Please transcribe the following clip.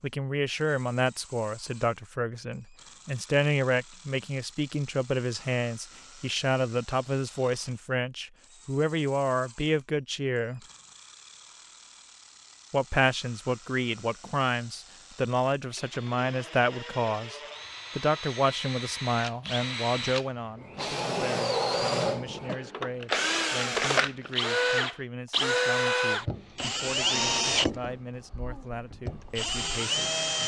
We can reassure him on that score, said Dr. Ferguson, and standing erect, making a speaking trumpet of his hands, he shouted at the top of his voice in French, "Whoever you are, be of good cheer." What passions, what greed, what crimes, the knowledge of such a mind as that would cause. The doctor watched him with a smile, and, while Joe went on, the missionary's grave lay in 20 degrees 23 minutes east longitude, and 4 degrees 55 minutes north latitude, a few paces.